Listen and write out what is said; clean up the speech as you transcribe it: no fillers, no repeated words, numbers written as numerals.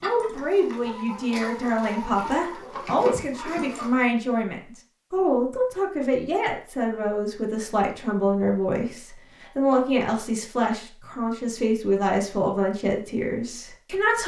How bravely you, dear, darling Papa, always contriving for my enjoyment. Oh, don't talk of it yet, said Rose, with a slight tremble in her voice, and looking at Elsie's flushed, conscious face with eyes full of unshed tears. Cannot